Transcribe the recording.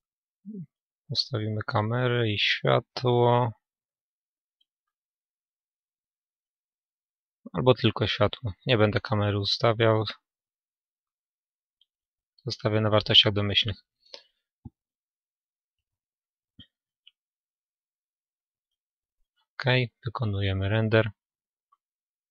Ustawimy kamerę i światło. Albo tylko światło. Nie będę kamery ustawiał. Zostawię na wartościach domyślnych. OK, wykonujemy render.